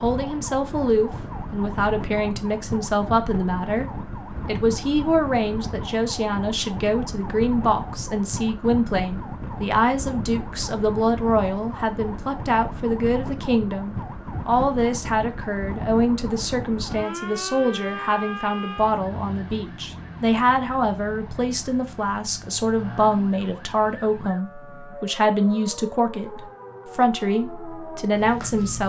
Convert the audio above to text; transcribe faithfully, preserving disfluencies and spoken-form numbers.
Holding himself aloof, and without appearing to mix himself up in the matter, it was he who arranged that Josiana should go to the Green Box and see Gwynplaine. The eyes of dukes of the blood royal had been plucked out for the good of the kingdom. All this had occurred owing to the circumstance of the soldier having found a bottle on the beach. They had, however, replaced in the flask a sort of bung made of tarred oakum, which had been used to cork it. Effrontery, to denounce himself